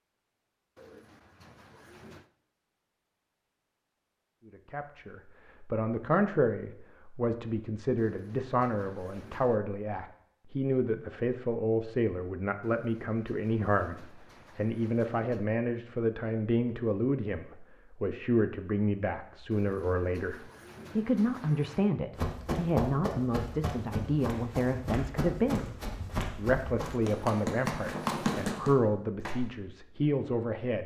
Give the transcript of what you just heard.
to capture, but on the contrary was to be considered a dishonorable and cowardly act. He knew that the faithful old sailor would not let me come to any harm, and even if I had managed for the time being to elude him, was sure to bring me back sooner or later. He could not understand it. He had not the most distant idea what their offense could have been. Recklessly upon the ramparts, and hurled the besiegers heels over head